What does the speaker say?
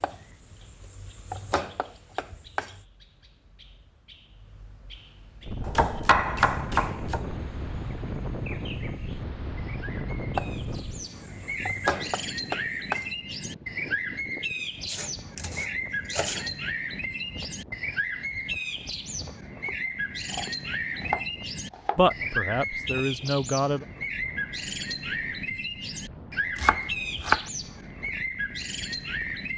But perhaps there is no God at all.